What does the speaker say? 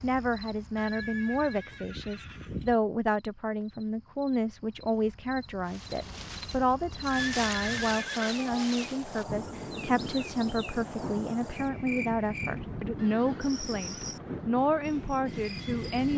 Never had his manner been more vexatious, though without departing from the coolness which always characterized it. But all the time Guy, while firm and unmoved in purpose, kept his temper perfectly and apparently without effort. No complaint, nor imparted to any